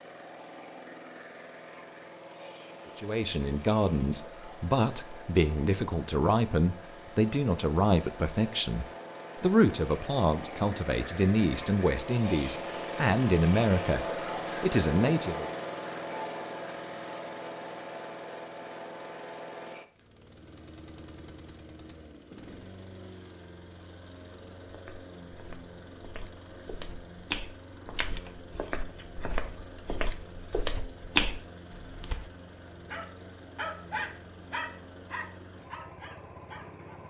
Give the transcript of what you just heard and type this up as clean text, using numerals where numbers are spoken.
situation in gardens, but, being difficult to ripen, they do not arrive at perfection. The root of a plant cultivated in the East and West Indies, and in America. It is a native.